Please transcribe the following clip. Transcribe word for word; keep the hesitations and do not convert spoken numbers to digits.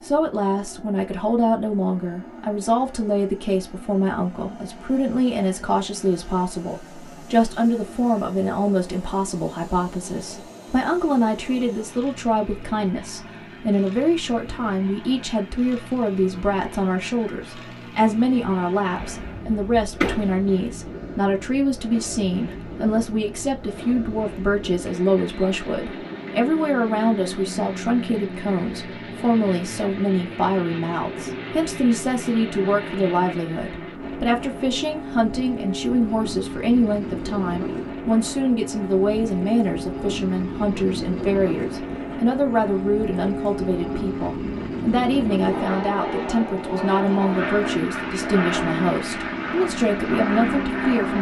So at last, when I could hold out no longer, I resolved to lay the case before my uncle as prudently and as cautiously as possible, just under the form of an almost impossible hypothesis. My uncle and I treated this little tribe with kindness, and in a very short time we each had three or four of these brats on our shoulders, as many on our laps, and the rest between our knees. Not a tree was to be seen, unless we except a few dwarf birches as low as brushwood. Everywhere around us we saw truncated cones, formerly so many fiery mouths, hence the necessity to work for their livelihood. But after fishing, hunting, and shoeing horses for any length of time, one soon gets into the ways and manners of fishermen, hunters, and farriers, and other rather rude and uncultivated people, and that evening I found out that temperance was not among the virtues that distinguished my host. I demonstrate that we have nothing to fear from